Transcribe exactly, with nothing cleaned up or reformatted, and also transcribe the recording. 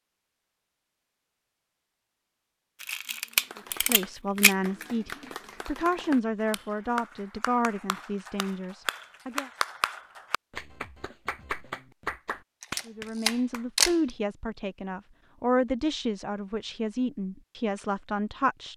place while the man is eating. Precautions are therefore adopted to guard against these dangers. Again, through the remains of the food he has partaken of, or the dishes out of which he has eaten, he has left untouched,